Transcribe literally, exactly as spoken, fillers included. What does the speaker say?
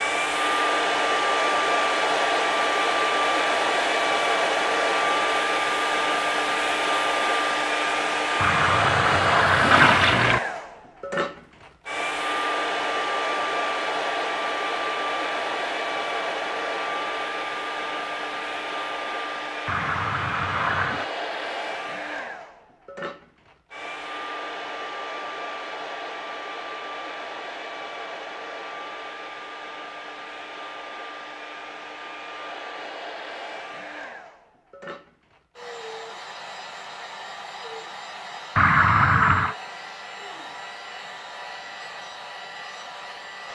(no speech)